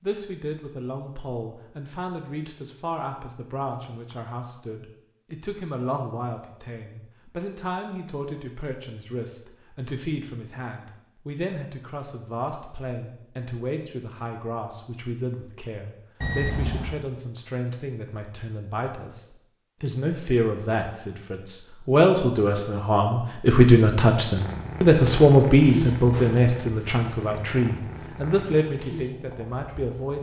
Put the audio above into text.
This we did with a long pole and found it reached as far up as the branch on which our house stood. It took him a long while to tame, but in time he taught it to perch on his wrist and to feed from his hand. We then had to cross a vast plain and to wade through the high grass, which we did with care, lest we should tread on some strange thing that might turn and bite us. "There's no fear of that," said Fritz. "Whales will do us no harm if we do not touch them." That a swarm of bees had built their nests in the trunk of our tree, and this led me to think that there might be a void